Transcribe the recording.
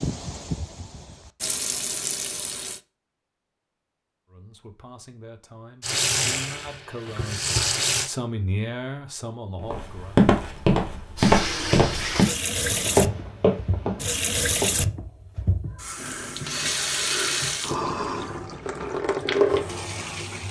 Were passing their time in mad carouse, some in the air, some on the hot ground.